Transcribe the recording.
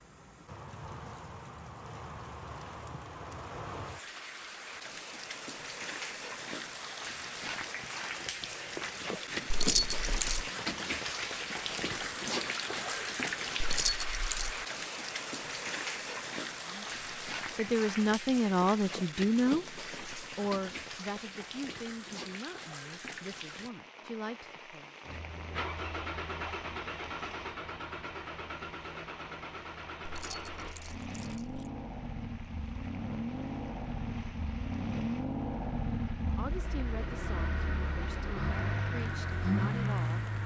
But there is nothing at all that you do know? Or that of the few things you do not know, this is one. She liked the place. Augustine read the Psalms for the first time, preached not at all,